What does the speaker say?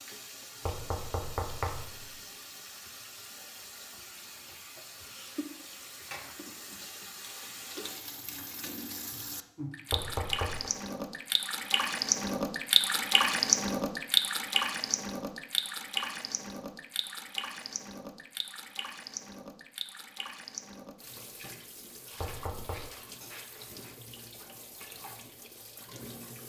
(no speech)